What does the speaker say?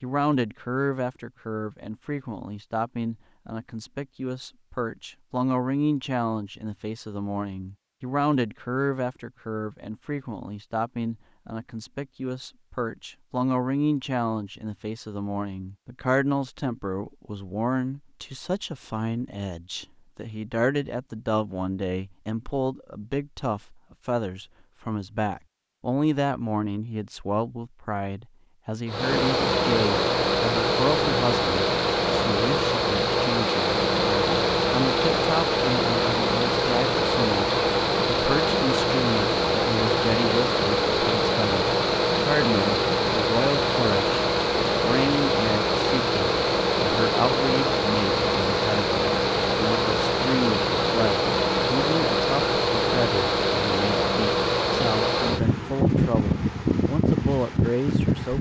He rounded curve after curve, and frequently stopping on a conspicuous perch, flung a ringing challenge in the face of the morning. He rounded curve after curve, and frequently stopping on a conspicuous perch, flung a ringing challenge in the face of the morning. The cardinal's temper was worn to such a fine edge that he darted at the dove one day and pulled a big tuft of feathers from his back. Only that morning he had swelled with pride as he heard Edith gaze at her quarrelsome husband. She wished she could exchange her. On the tip-top angle of the bird's back summit, the perched instrument that was ready whispered to its feathers. Cardinal, with royal courage, was framing at the secret that her outraged mate was ahead of her, and with a scream fled, leaving a tuft of feathers in her mate's beak. South had been full of trouble. Once a bullet grazed her so